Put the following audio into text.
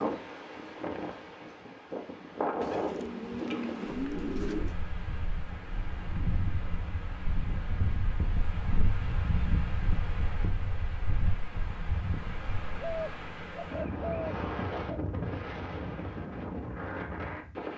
(no speech)